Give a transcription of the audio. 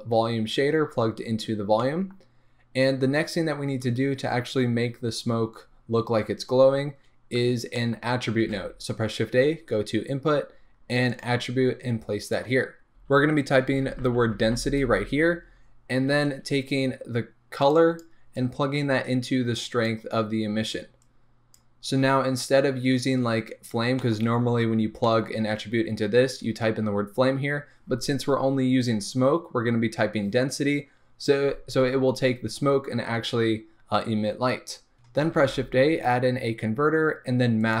volume shader plugged into the volume. And the next thing that we need to do to actually make the smoke look like it's glowing is an attribute node. So press Shift A, go to Input and Attribute and place that here. We're going to be typing the word density right here and then taking the color and plugging that into the strength of the emission. So now instead of using like flame, because normally when you plug an attribute into this, you type in the word flame here, but since we're only using smoke, we're going to be typing density. So it will take the smoke and actually emit light. Then press Shift A, add in a converter, and then mask